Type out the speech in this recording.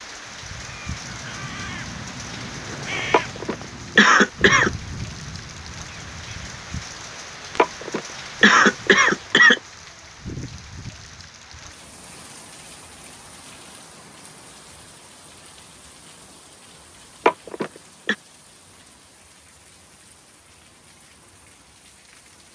(no speech)